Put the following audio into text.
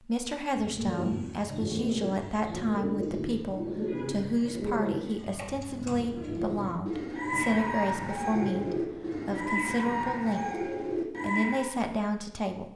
Mr. Heatherstone, as was usual at that time with the people to whose party he ostensibly belonged, said a grace before meat of considerable length, and then they sat down to table.